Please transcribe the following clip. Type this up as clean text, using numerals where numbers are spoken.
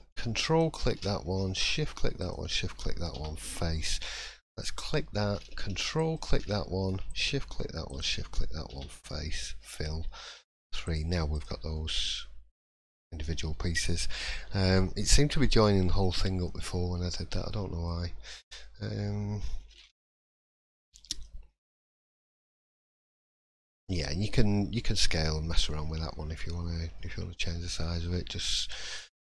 Control click that one, shift click that one, shift click that one, face. Let's click that, control click that one, shift click that one, shift click that one, face, fill, 3. Now we've got those individual pieces. It seemed to be joining the whole thing up before when I did that, I don't know why. Yeah, you can scale and mess around with that one if you want to change the size of it. Just